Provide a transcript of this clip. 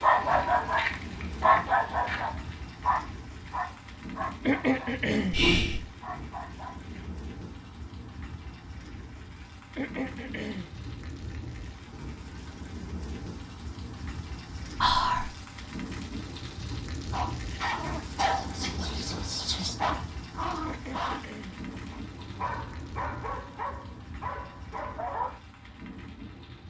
(no speech)